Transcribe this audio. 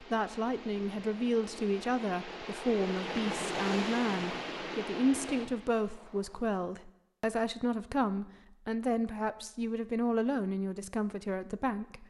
That lightning had revealed to each other the form of beast and man, yet the instinct of both was quelled. As I should not have come, and then perhaps you would have been all alone in your discomfiture at the bank.